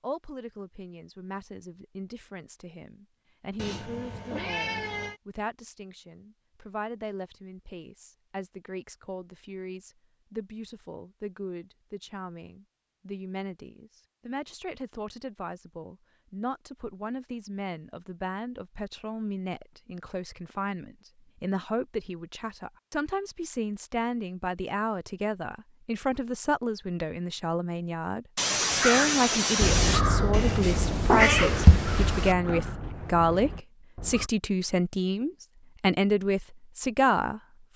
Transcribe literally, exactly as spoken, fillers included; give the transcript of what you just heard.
All political opinions were matters of indifference to him, and he approved them all, without distinction, provided they left him in peace, as the Greeks called the Furies "the beautiful, the good, the charming," the Eumenides. The magistrate had thought it advisable not to put one of these men of the band of Patron Minette in close confinement, in the hope that he would chatter. He would sometimes be seen standing by the hour together in front of the sutler's window in the Charlemagne yard, staring like an idiot as he saw the list of prices, which began with garlic, sixty-two centimes, and ended with cigar,